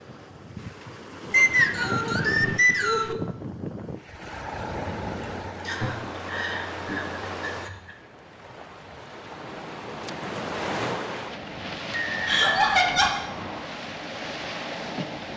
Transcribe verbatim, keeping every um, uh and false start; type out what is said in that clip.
(no speech)